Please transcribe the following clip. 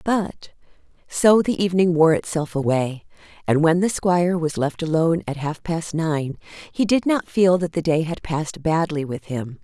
But so the evening wore itself away, and when the squire was left alone at 9:30, he did not feel that the day had passed badly with him.